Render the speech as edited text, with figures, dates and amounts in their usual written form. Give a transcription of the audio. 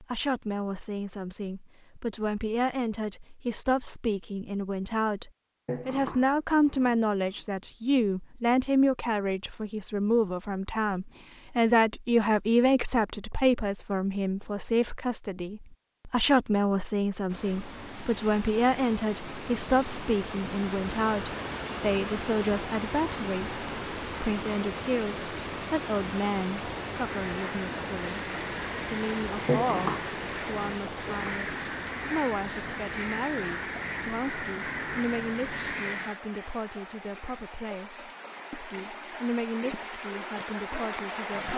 A short man was saying something, but when Pierre entered he stopped speaking and went out. "It has now come to my knowledge that you lent him your carriage for his removal from town, and that you have even accepted papers from him for safe custody." A short man was saying something, but when Pierre entered he stopped speaking and went out. "They, the soldiers at the battery?" "Prince Andrew killed that old man," Cockburn admitted fully. "The meaning of all. One must promise. My wife is getting married. Vronsky and Magnitsky have been deported to their proper place.